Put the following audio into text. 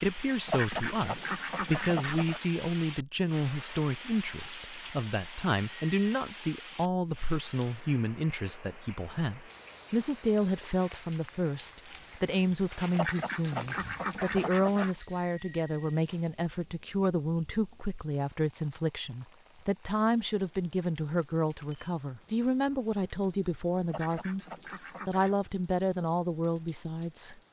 It appears so to us because we see only the general historic interest of that time and do not see all the personal human interest that people have. Mrs. Dale had felt from the first that Ames was coming too soon, that the Earl and the Squire together were making an effort to cure the wound too quickly after its infliction, that time should have been given to her girl to recover. Do you remember what I told you before in the garden? That I loved him better than all the world besides?